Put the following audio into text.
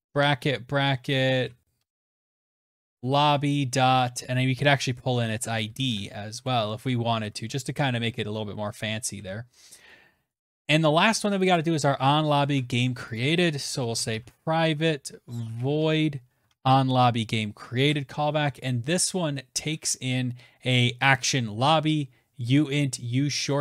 bracket lobby dot, and then we could actually pull in its ID as well if we wanted to, just to kind of make it a little bit more fancy there. And the last one that we got to do is our on lobby game created. So we'll say private void on lobby game created callback. And this one takes in a action lobby uint use short